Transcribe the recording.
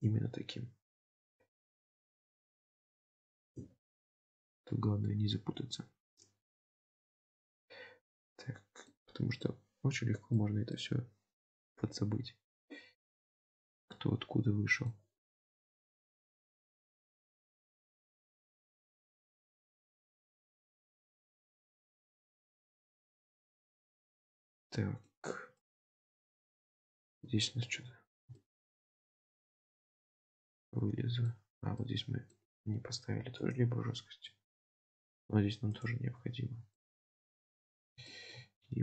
именно таким. Тут главное не запутаться. Так, потому что очень легко можно это все подзабыть. Кто откуда вышел. Так. Здесь у нас что-то вылезло. А вот здесь мы не поставили тоже либо жесткость. Но здесь нам тоже необходимо.